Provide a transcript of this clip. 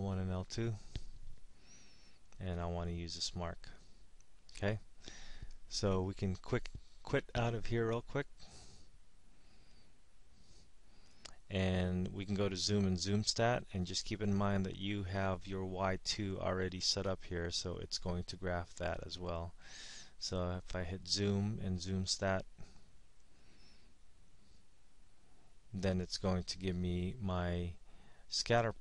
L1 and L2, and I want to use this mark. Okay, so we can quit out of here real quick, and we can go to zoom and zoom stat, and just keep in mind that you have your Y2 already set up here, so it's going to graph that as well. So if I hit zoom and zoom stat, then it's going to give me my scatter